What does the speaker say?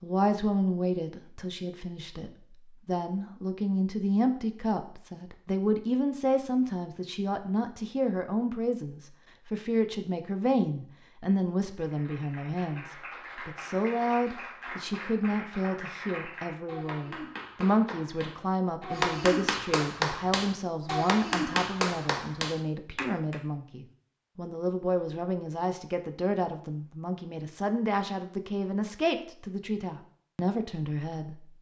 The wise woman waited till she had finished it, then, looking into the empty cup, said, "They would even say sometimes that she ought not to hear her own praises, for fear it should make her vain, and then whisper them behind their hands, but so loud that she could not fail to hear every word. The monkeys were to climb up into the biggest tree, and pile themselves one on top of another until they made a pyramid of monkeys. When the little boy was rubbing his eyes to get the dirt out of them, the monkey made a sudden dash out of the cave and escaped to the tree top. She never turned her head.